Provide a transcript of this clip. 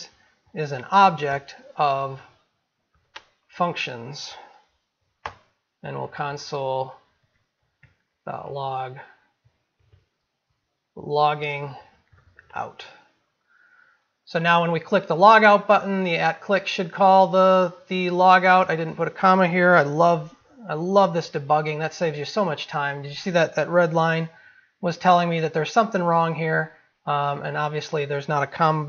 is an object of functions, and we'll console.log logging out. So now when we click the log out button, the @click should call the log out. I didn't put a comma here. I love this debugging. That saves you so much time. Did you see that red line was telling me that there's something wrong here? And obviously there's not a comma